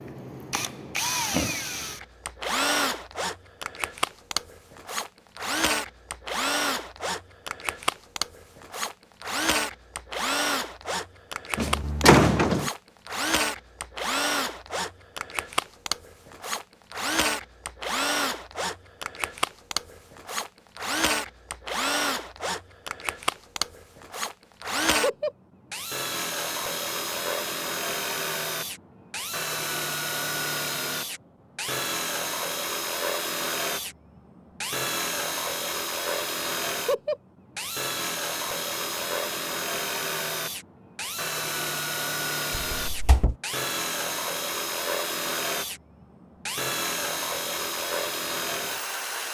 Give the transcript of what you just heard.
(no speech)